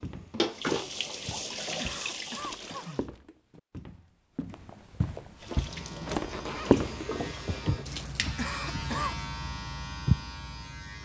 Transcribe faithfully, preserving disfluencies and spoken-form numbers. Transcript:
(no speech)